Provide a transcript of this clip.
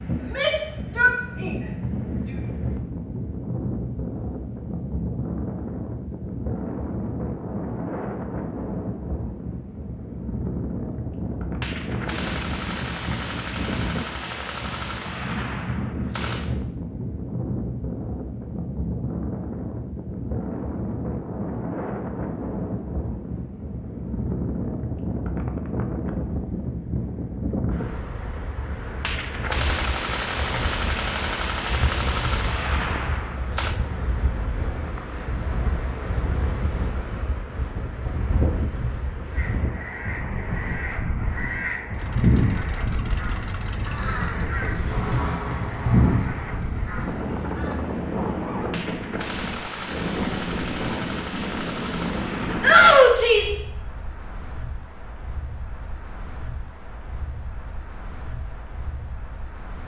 Mr. Penis, do jeez!